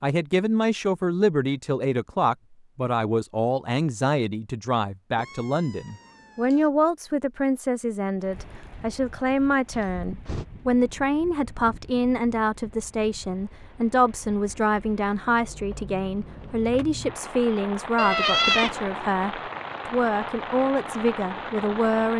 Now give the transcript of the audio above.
I had given my chauffeur liberty till 8 o'clock, but I was all anxiety to drive back to London. When your waltz with the princess is ended, I shall claim my turn. When the train had puffed in and out of the station, and Dobson was driving down High Street again, her ladyship's feelings rather got the better of her. Work in all its vigour, with a whir